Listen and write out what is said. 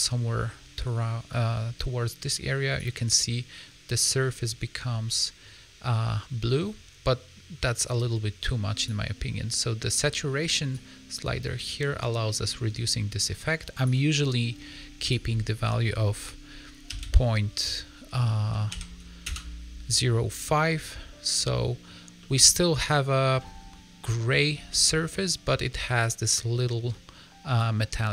somewhere towards this area, you can see the surface becomes blue, but that's a little bit too much in my opinion. So the saturation slider here allows us reducing this effect. I'm usually keeping the value of 0.05, so we still have a gray surface, but it has this little metallic